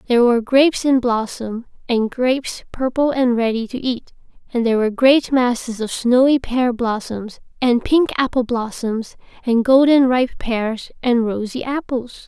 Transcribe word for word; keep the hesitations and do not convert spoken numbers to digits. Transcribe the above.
There were grapes in blossom, and grapes purple and ready to eat, and there were great masses of snowy pear blossoms, and pink apple blossoms, and golden ripe pears, and rosy apples.